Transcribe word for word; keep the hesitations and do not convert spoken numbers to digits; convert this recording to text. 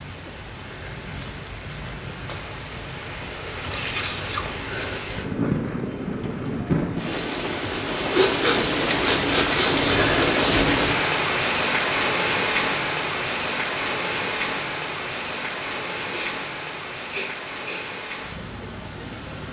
(no speech)